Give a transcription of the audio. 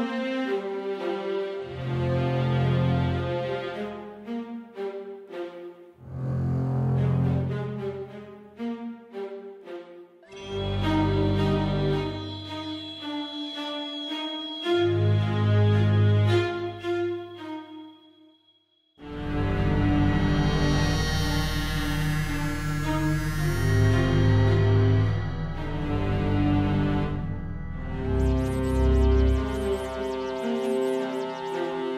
(no speech)